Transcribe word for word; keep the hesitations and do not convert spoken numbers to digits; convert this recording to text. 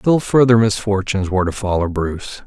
Still further misfortunes were to follow Bruce.